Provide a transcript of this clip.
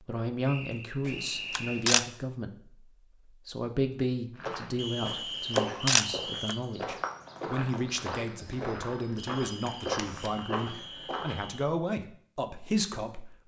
but I am young and curious to know the art of government. So I beg thee to deal out to me crumbs of thy knowledge. When he reached the gate, the people told him that he was not the true bridegroom, and he had to go away, up his cob,